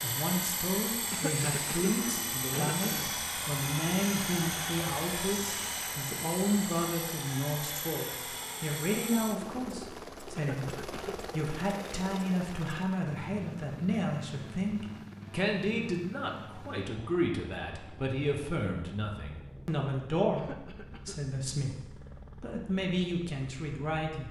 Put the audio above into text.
1 stone we have cleaned the ladder for the man who outputs his own brother to the North Troll. You're ready now, of course, said he. You've had time enough to hammer the head of that nail, I should think. Candide did not quite agree to that, but he affirmed nothing. Another door, said the smith. But maybe you can't read writing.